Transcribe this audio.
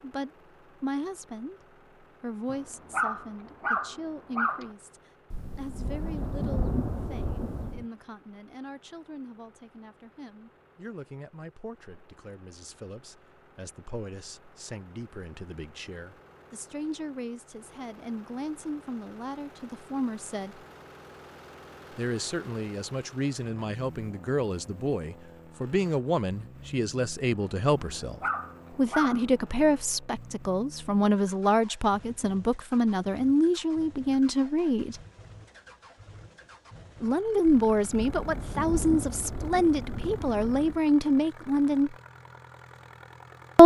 But my husband, her voice softened, the chill increased, has very little fame in the continent, and our children have all taken after him. You're looking at my portrait, declared Mrs. Phillips, as the poetess sank deeper into the big chair. The stranger raised his head and, glancing from the latter to the former, said, There is certainly as much reason in my helping the girl as the boy, for being a woman, she is less able to help herself. With that, he took a pair of spectacles from one of his large pockets and a book from another, and leisurely began to read. London bores me, but what thousands of splendid people are laboring to make London